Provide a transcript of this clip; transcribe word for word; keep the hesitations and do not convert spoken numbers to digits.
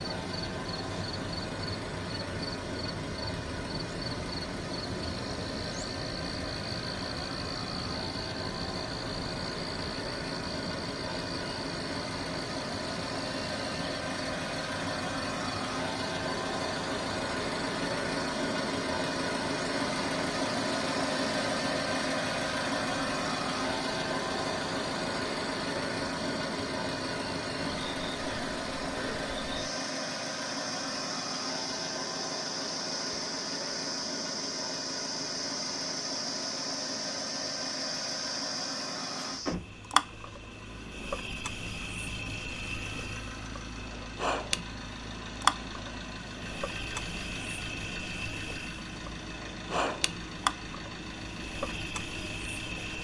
(no speech)